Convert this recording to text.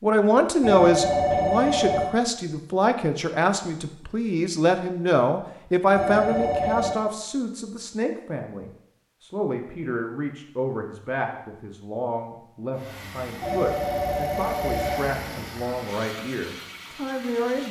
What I want to know is, why should Cresty the flycatcher ask me to please let him know if I found any cast-off suits of the snake family? Slowly, Peter reached over his back with his long left hind foot and thoughtfully scratched his long right ear. "Time they are in